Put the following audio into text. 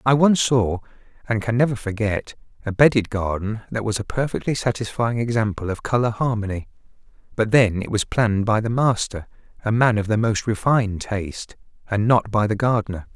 I once saw, and can never forget, a bedded garden that was a perfectly satisfying example of colour harmony. But then it was planned by the master, a man of the most refined taste, and not by the gardener.